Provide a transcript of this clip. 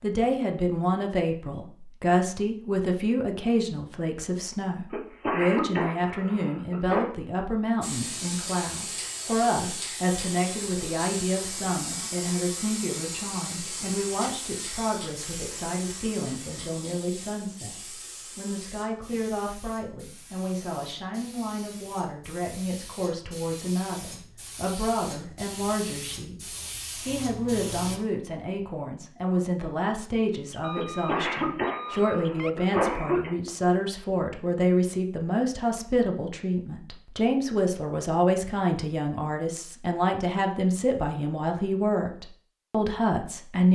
The day had been one of April, gusty with a few occasional flakes of snow, which in the afternoon enveloped the upper mountains in clouds. For us, as connected with the idea of summer, it had a singular charm, and we watched its progress with excited feelings until nearly sunset, when the sky cleared off brightly, and we saw a shining line of water directing its course towards another, a broader and larger sheet. He had lived on roots and acorns and was in the last stages of exhaustion. Shortly, the advance party reached Sutter's Fort, where they received the most hospitable treatment. James Whistler was always kind to young artists and liked to have them sit by him while he worked. Old huts and